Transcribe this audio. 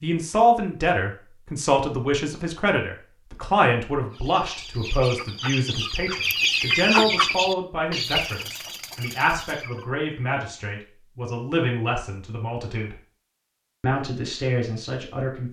The insolvent debtor consulted the wishes of his creditor. The client would have blushed to oppose the views of his patron. The general was followed by his veterans, and the aspect of a grave magistrate was a living lesson to the multitude. Mounted the stairs in such utter confusion